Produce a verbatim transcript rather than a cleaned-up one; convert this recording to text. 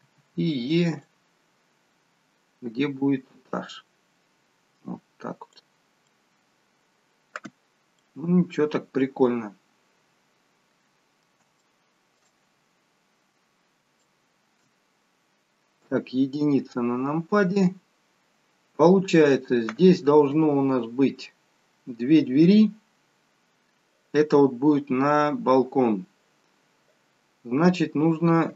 И Е, где будет H. Вот так вот. Ну ничего, так прикольно. Так, единица на нампаде. Получается, здесь должно у нас быть две двери. Это вот будет на балкон. Значит, нужно